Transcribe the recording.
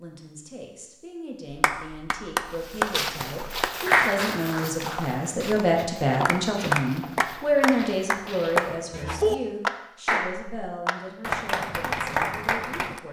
Linton's taste, being a dame of the antique brocaded type, with pleasant memories of the past that go back to Bath and Cheltenham, where in their days of glory as first youth, she was a belle and did her share of